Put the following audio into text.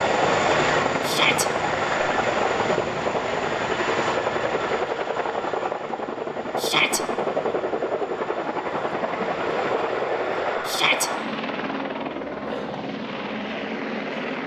Shit! Shit! Shit!